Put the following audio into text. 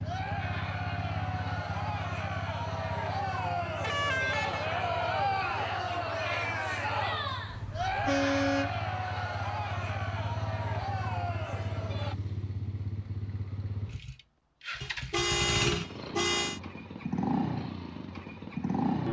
(no speech)